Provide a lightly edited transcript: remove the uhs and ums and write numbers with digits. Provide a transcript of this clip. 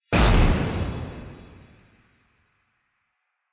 (no speech)